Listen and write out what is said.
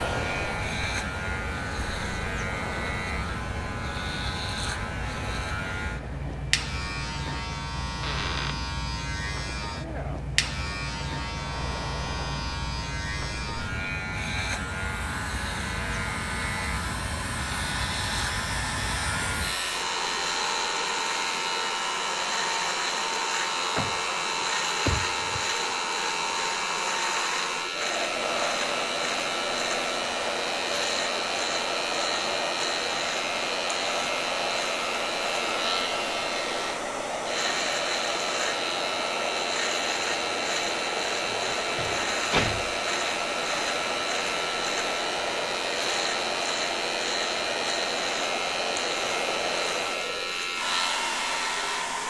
(no speech)